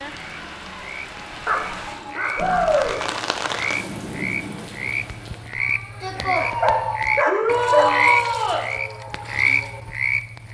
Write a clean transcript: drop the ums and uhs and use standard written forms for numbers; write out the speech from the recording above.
(no speech)